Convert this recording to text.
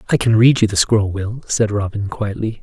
"I can read you the scroll, Will," said Robin quietly.